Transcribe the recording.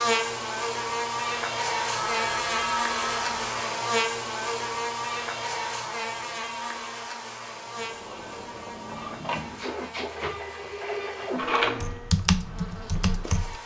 (no speech)